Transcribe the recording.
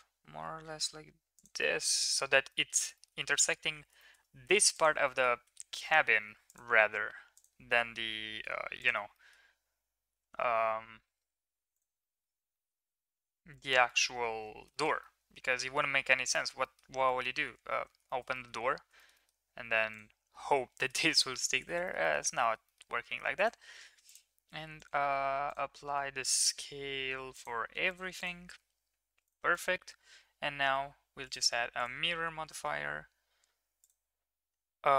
more or less like this, so that it's intersecting this part of the cabin rather than the the actual door, because it wouldn't make any sense. What will you do? Open the door and then hope that this will stick there? It's not working like that. And apply the scale for everything. Perfect. And now we'll just add a mirror modifier.